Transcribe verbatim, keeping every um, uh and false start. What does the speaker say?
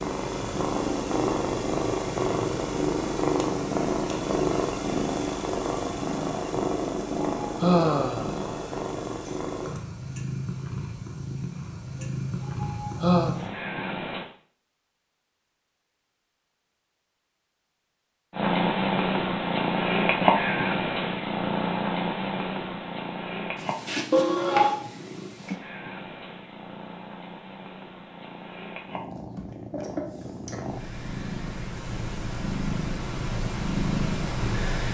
(no speech)